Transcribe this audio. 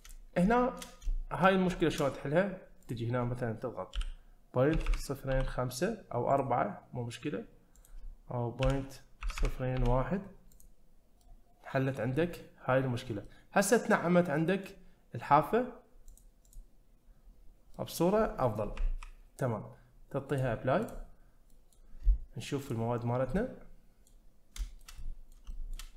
هنا هاي المشكلة شلون تحلها؟ تجي هنا مثلا تضغط 0.05 او 4 مو مشكلة، او 0.01 حلت عندك هاي المشكلة. هسه تنعمت عندك الحافة بصورة افضل. تمام، تعطيها ابلاي، نشوف المواد مالتنا.